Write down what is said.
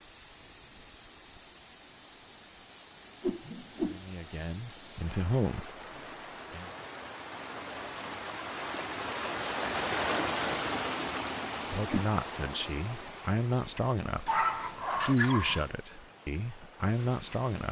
Journey again into home. I hope not, said she. I am not strong enough. Do you shut it. I am not strong enough.